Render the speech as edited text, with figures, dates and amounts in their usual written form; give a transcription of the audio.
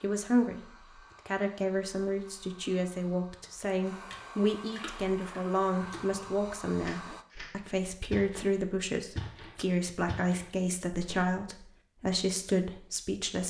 He was hungry. Karak gave her some roots to chew as they walked, saying, "We eat again before long, must walk some now." Blackface peered through the bushes. Fierce black eyes gazed at the child, as she stood speechless.